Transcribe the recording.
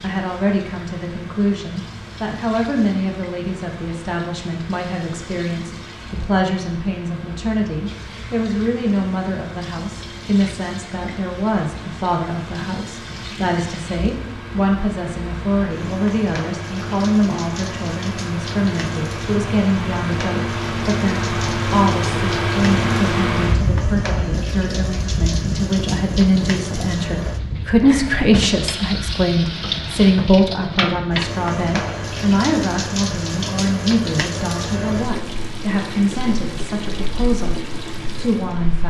I had already come to the conclusion that however many of the ladies of the establishment might have experienced the pleasures and pains of maternity, there was really no mother of the house in the sense that there was a father of the house, that is to say, one possessing authority over the others and calling them all her children indiscriminately. It was getting beyond a doubt, but then all this seemed only to the perfectly absurd arrangement into which I had been induced to enter. "Goodness gracious!" I exclaimed, sitting bolt upright on my straw bed. "Am I a rational being or an inebriated donkey or what, to have consented to such a proposal? To one, in fact,